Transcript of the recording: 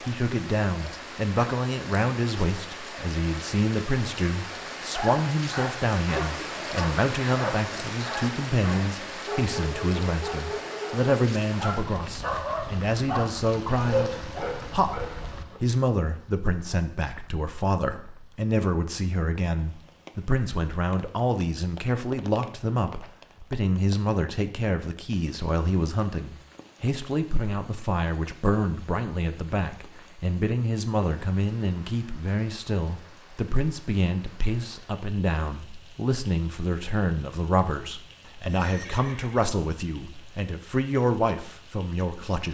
He took it down, and buckling it round his waist, as he had seen the Prince do, swung himself down again, and mounting on the backs of his two companions, hastened to his master. Let every man jump across, and as he does so cry out, "Hop!" His mother the Prince sent back to her father, and never would see her again. The Prince went round all these and carefully locked them up, bidding his mother take care of the keys while he was hunting. Hastily putting out the fire which burned brightly at the back, and bidding his mother come in and keep very still, the Prince began to pace up and down, listening for the return of the robbers. "And I have come to wrestle with you, and to free your wife from your clutches."